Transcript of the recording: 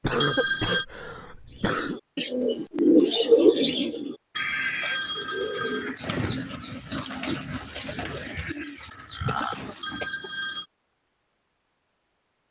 (no speech)